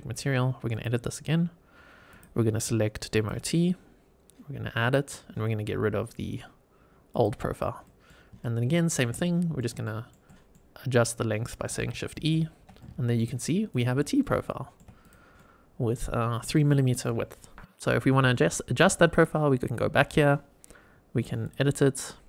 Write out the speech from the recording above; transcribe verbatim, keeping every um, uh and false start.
material. We're going to edit this again. We're going to select demo T. We're going to add it, and we're going to get rid of the old profile. And then again, same thing. We're just going to adjust the length by saying Shift E. And then you can see we have a T profile with uh, three millimeter width. So if we want to adjust, adjust that profile, we can go back here. We can edit it.